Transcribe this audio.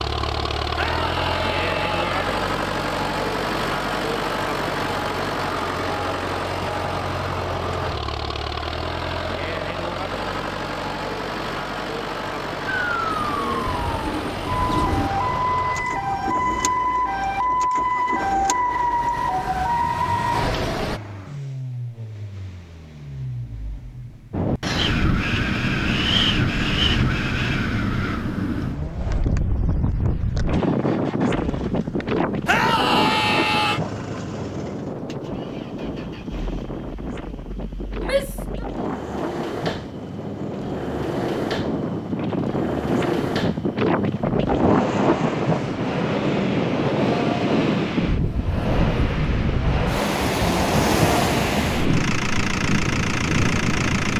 (no speech)